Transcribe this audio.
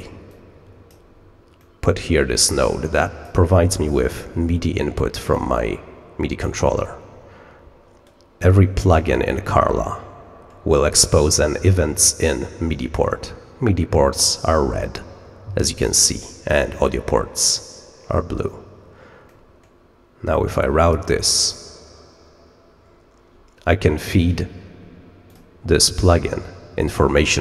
put here this node that provides me with MIDI input from my MIDI controller. Every plugin in Carla will expose an events in MIDI port. MIDI ports are red, as you can see, and audio ports are blue. Now if I route this, I can feed this plugin information